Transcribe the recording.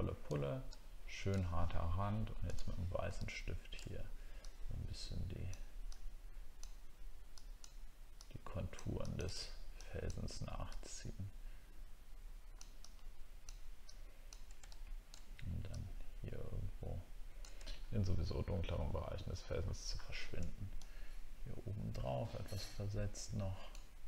volle Pulle, schön harter Rand und jetzt mit einem weißen Stift hier so ein bisschen die Konturen des Felsens nachziehen. Und dann hier irgendwo in sowieso dunkleren Bereichen des Felsens zu verschwinden. Hier oben drauf etwas versetzt noch.